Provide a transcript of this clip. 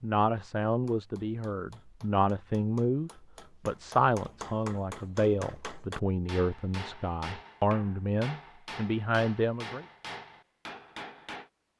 Not a sound was to be heard, not a thing moved, but silence hung like a veil between the earth and the sky. Armed men, and behind them a great